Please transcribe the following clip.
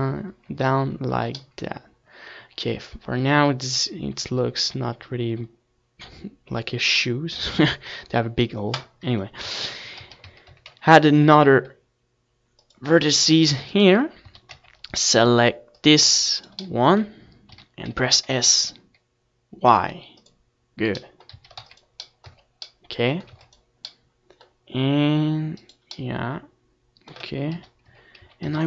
down like that. Okay, for now it looks not really like his shoes. They have a big hole. Anyway, add another vertices here. Select this one and press S, Y. Good. Okay. And yeah. Okay. And I